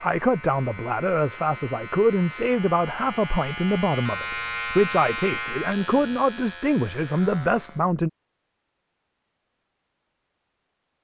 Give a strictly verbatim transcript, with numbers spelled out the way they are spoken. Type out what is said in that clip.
I cut down the bladder as fast as I could, and saved about half a pint in the bottom of it, which I tasted, and could not distinguish it from the best mountain